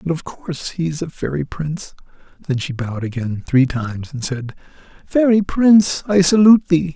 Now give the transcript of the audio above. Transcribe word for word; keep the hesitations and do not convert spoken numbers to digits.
But of course he's a fairy prince. Then she bowed again three times and said, "Fairy prince, I salute thee."